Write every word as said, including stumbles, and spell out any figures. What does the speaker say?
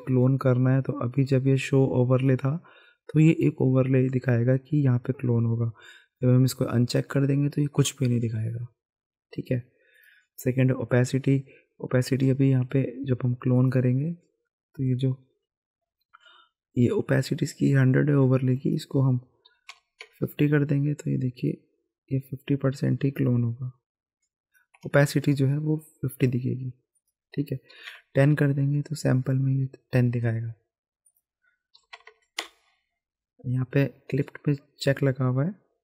Clone करना है तो अभी जब ये शो ओवरले था तो ये एक ओवरले दिखाएगा कि यहाँ पे क्लोन होगा। जब हम इसको अनचेक कर देंगे तो ये कुछ भी नहीं दिखाएगा, ठीक है। सेकेंड ओपेसिटी, ओपेसिटी अभी यहाँ पे जब हम क्लोन करेंगे तो ये जो ये ओपेसिटी इसकी हंड्रेड है ओवरले की, इसको हम फिफ्टी कर देंगे तो ये देखिए ये फिफ्टी परसेंट ही क्लोन होगा, ओपेसिटी जो है वो फिफ्टी दिखेगी, ठीक है। टेन कर देंगे तो सैंपल में ये टेन दिखाएगा। यहाँ पे क्लिप पे चेक लगा हुआ है